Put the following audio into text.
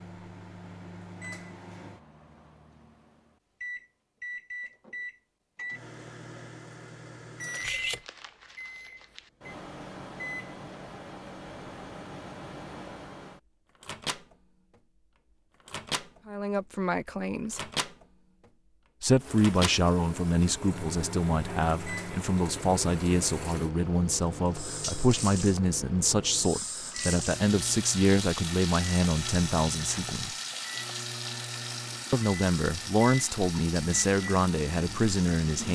Piling up for my claims. Set free by Sharon from any scruples I still might have, and from those false ideas so hard to rid oneself of, I pushed my business in such sort that at the end of 6 years I could lay my hand on 10,000 sequins. In November, Lawrence told me that Messer Grande had a prisoner in his hands.